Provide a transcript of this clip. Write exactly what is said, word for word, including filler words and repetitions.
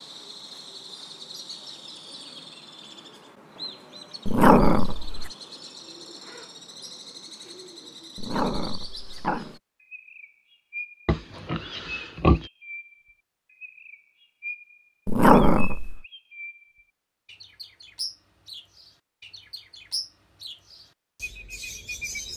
(no speech)